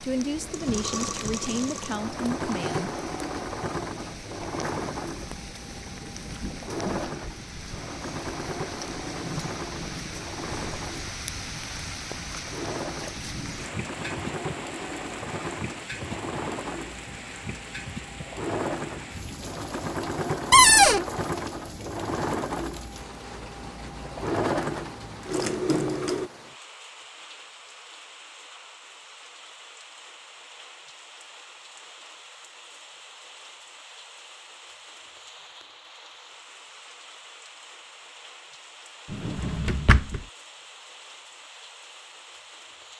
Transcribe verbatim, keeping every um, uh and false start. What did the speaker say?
to induce the Venetians to retain the Count in command.